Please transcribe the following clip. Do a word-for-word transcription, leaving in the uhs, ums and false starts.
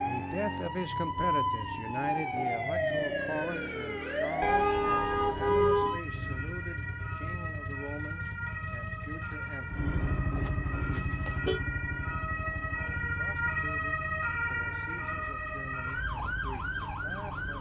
The death of his competitors united the Electoral College, and Charles was unanimously saluted King of the Romans and future Emperor. He was prostituted to the Caesars of Germany and Greece. That's